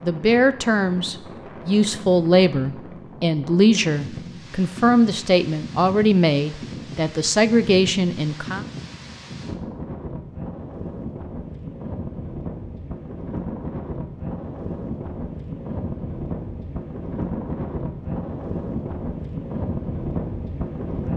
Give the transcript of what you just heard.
The bare terms useful labor and leisure confirm the statement already made that the segregation in